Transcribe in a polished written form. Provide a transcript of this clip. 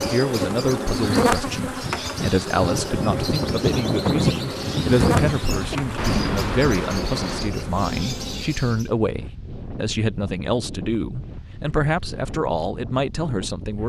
Here was another puzzling question, and as Alice could not think of any good reason, and as the caterpillar seemed to be in a very unpleasant state of mind, she turned away, as she had nothing else to do, and perhaps, after all, it might tell her something worth